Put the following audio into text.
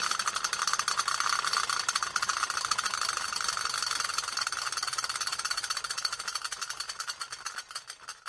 (no speech)